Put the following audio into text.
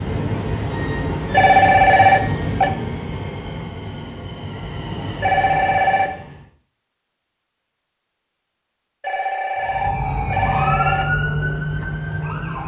(no speech)